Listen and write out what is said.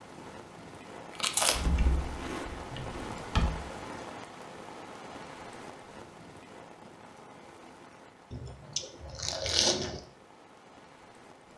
(no speech)